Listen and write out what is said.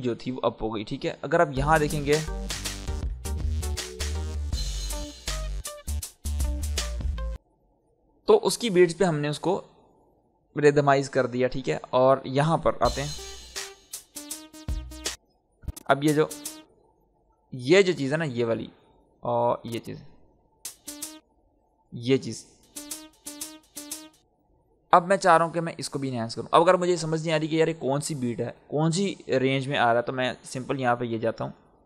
जो थी वो अप हो गई। ठीक है, अगर आप यहाँ देखेंगे तो उसकी बीट्स पे हमने उसको रिदमाइज कर दिया। ठीक है, और यहाँ पर आते हैं। अब ये जो चीज़ है ना, ये वाली और ये चीज़ अब मैं चाह रहा हूँ कि मैं इसको भी इनहैंस करूँ। अब अगर मुझे समझ नहीं आ रही कि यार ये कौन सी बीट है, कौन सी रेंज में आ रहा है, तो मैं सिंपल यहाँ पे ये जाता हूँ